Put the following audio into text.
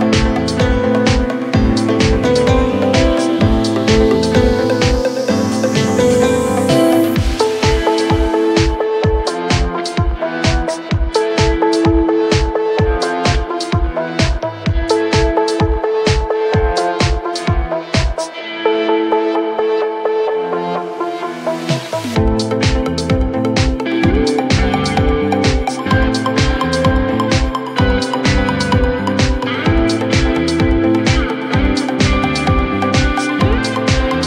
(no speech)